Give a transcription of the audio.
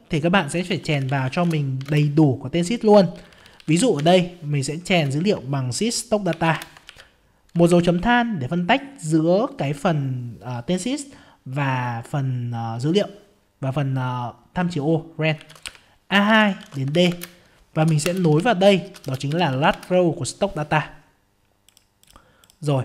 thì các bạn sẽ phải chèn vào cho mình đầy đủ của tên sheet luôn. Ví dụ ở đây mình sẽ chèn dữ liệu bằng sheet stock data. Một dấu chấm than để phân tách giữa cái phần tên sheet và phần dữ liệu và phần tham chiếu ô ren. A2 đến D. Và mình sẽ nối vào đây, đó chính là last row của stock data. Rồi,